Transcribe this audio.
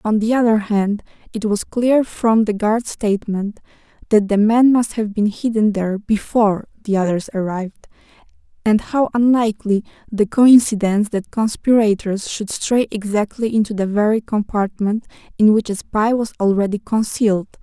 On the other hand, it was clear from the guard's statement that the man must have been hidden there before the others arrived, and how unlikely the coincidence that conspirators should stray exactly into the very compartment in which a spy was already concealed.